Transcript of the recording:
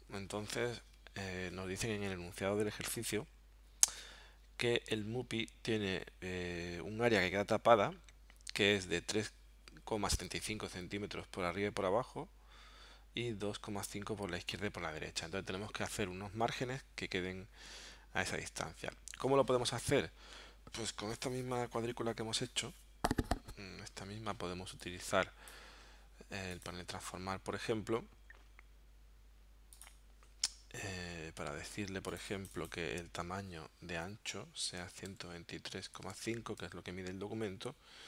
Entonces nos dicen en el enunciado del ejercicio que el MUPI tiene un área que queda tapada, que es de 3,75 centímetros por arriba y por abajo y 2,5 por la izquierda y por la derecha. Entonces tenemos que hacer unos márgenes que queden a esa distancia. ¿Cómo lo podemos hacer? Pues con esta misma cuadrícula que hemos hecho, esta misma podemos utilizar el panel transformar, por ejemplo, para decirle, por ejemplo, que el tamaño de ancho sea 123,5, que es lo que mide el documento,